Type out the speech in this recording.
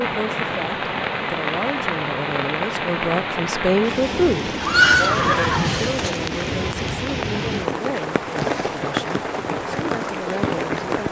was the fact that a large number of animals were brought from Spain for food, or that a considerable number of them succeeded in getting away from the expedition, so as to prevent the losing country.